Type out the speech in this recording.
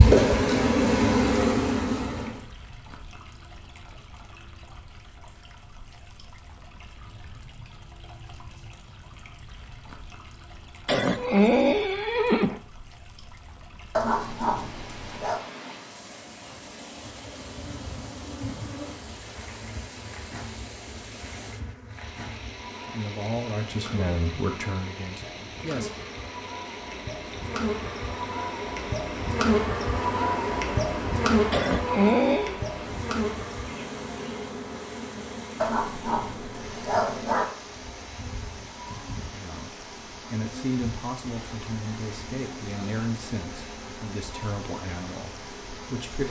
And of all righteous men were turned against me. Yes. And it seemed impossible for him to escape the unerring sense of this terrible animal, which could